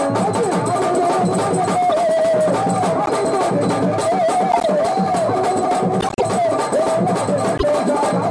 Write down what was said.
(no speech)